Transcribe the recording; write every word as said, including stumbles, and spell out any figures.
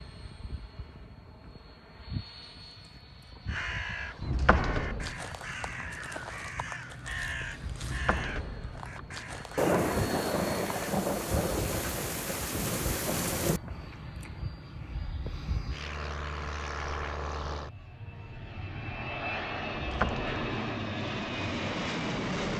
(no speech)